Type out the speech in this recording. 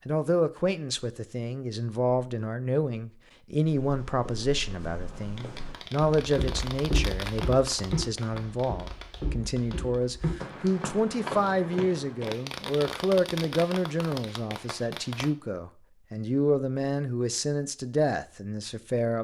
And although acquaintance with a thing is involved in our knowing any one proposition about a thing, knowledge of its nature in the above sense is not involved," continued Torres, "who 25 years ago were a clerk in the Governor General's office at Tijuco, and you are the man who was sentenced to death in this affair